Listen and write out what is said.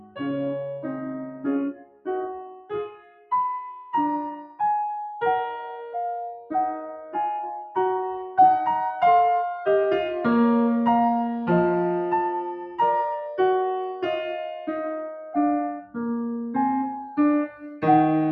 (no speech)